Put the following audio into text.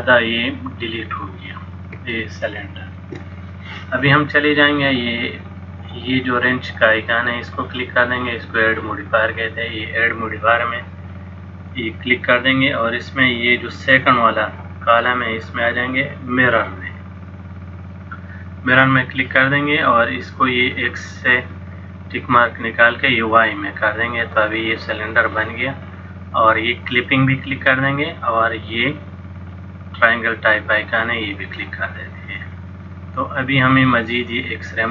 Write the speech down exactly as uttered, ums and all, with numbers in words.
ये डिलीट हो गया ये सिलेंडर। अभी हम चले जाएंगे ये ये जो रेंच का आइकन है इसको क्लिक कर देंगे, इसको ऐड मॉडिफायर कहते हैं। ये ऐड मॉडिफायर में ये क्लिक कर देंगे और इसमें ये जो सेकंड वाला कॉलम है इसमें आ जाएंगे मिरर में। मिरर में क्लिक कर देंगे और इसको ये एक्स से टिक मार्क निकाल के ये वाई में कर देंगे, तो अभी ये सिलेंडर बन गया। और ये क्लिपिंग भी क्लिक कर देंगे और ये ट्रायंगल टाइप आइकन है ये भी क्लिक कर देते हैं। तो अभी हमें मज़ीद ये एक्सरे